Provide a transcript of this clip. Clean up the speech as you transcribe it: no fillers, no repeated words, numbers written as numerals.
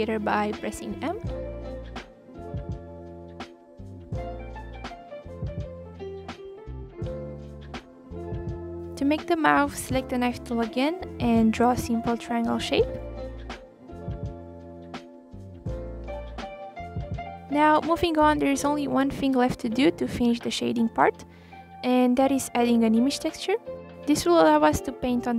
by pressing M. To make the mouth, select the knife tool again and draw a simple triangle shape. Now moving on, there is only one thing left to do to finish the shading part, and that is adding an image texture. This will allow us to paint on